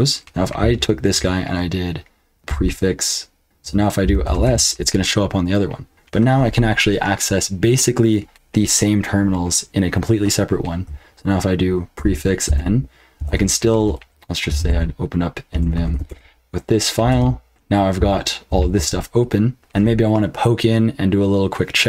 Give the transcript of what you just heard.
Now if I took this guy and I did prefix, so now if I do ls, it's going to show up on the other one. But now I can actually access basically the same terminals in a completely separate one. So now if I do prefix n, I can still, let's just say I'd open up nvim with this file. Now I've got all of this stuff open, and maybe I want to poke in and do a little quick check.